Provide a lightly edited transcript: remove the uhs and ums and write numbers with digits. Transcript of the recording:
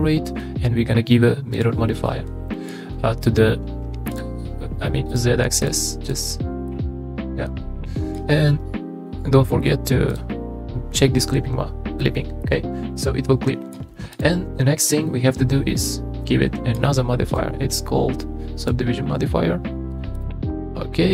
rate, and we're gonna give a mirror modifier to the z-axis. And don't forget to check this clipping. Okay, so it will clip. And the next thing we have to do is give it another modifier. It's called subdivision modifier. Okay,